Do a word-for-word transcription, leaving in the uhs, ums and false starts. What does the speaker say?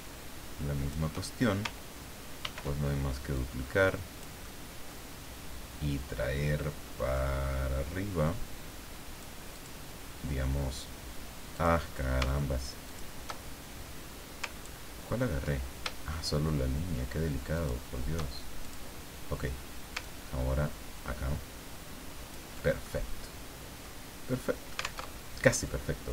la misma cuestión, pues no hay más que duplicar y traer para arriba, digamos, ah, carambas, ¿cuál agarré? Ah, solo la línea, qué delicado, por Dios. Ok, ahora acá, perfecto, perfecto, casi perfecto.